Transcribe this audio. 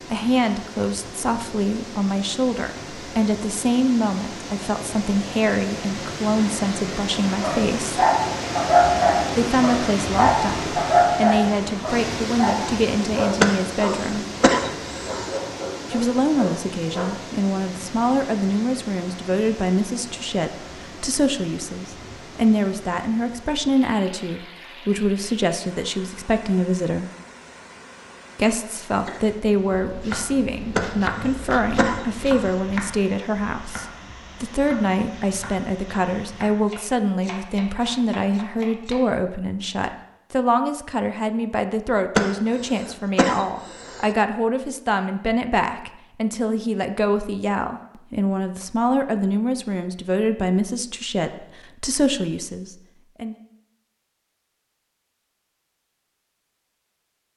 A hand closed softly on my shoulder, and at the same moment I felt something hairy and cologne-scented brushing my face. They found the place locked up, and they had to break the window to get into Antonia's bedroom. She was alone on this occasion, in one of the smaller of the numerous rooms devoted by Mrs. Touchett to social uses, and there was that in her expression and attitude which would have suggested that she was expecting a visitor. Guests felt that they were receiving, not conferring, a favor when they stayed at her house. The third night I spent at the Cutters, I awoke suddenly with the impression that I had heard a door open and shut. So long as Cutter had me by the throat, there was no chance for me at all. I got hold of his thumb and bent it back until he let go with a yell. In one of the smaller of the numerous rooms devoted by Mrs. Touchett to social uses, and